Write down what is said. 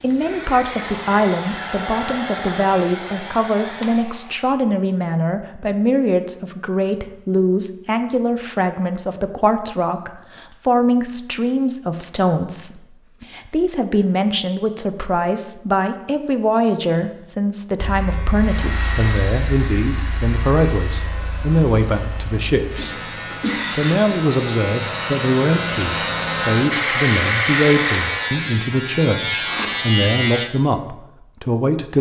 In many parts of the island, the bottoms of the valleys are covered in an extraordinary manner by myriads of great, loose, angular fragments of the quartz rock, forming streams of stones. These have been mentioned with surprise by every voyager since the time of Pernety. And there, indeed, went the piraguas, on their way back to the ships. But now it was observed that they were empty, save for the men who rowed them into the church, and there locked them up, to await